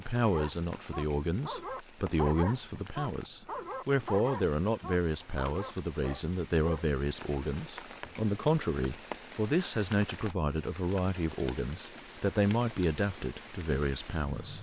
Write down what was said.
powers are not for the organs, but the organs for the powers. Wherefore there are not various powers for the reason that there are various organs. On the contrary, for this has nature provided a variety of organs, that they might be adapted to various powers.